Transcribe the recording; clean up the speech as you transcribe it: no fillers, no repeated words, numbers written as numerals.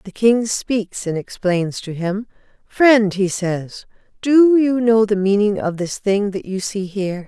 The king speaks and explains to him. "Friend," he says, "do you know the meaning of this thing that you see here?"